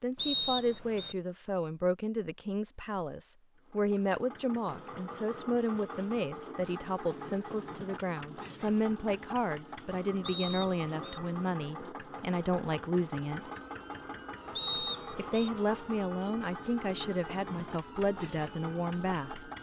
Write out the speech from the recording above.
Thence he fought his way through the foe and broke into the king's palace, where he met with Jamak, and so smote him with the mace that he toppled senseless to the ground. Some men play cards, but I didn't begin early enough to win money, and I don't like losing it. If they had left me alone, I think I should have had myself bled to death in a warm bath.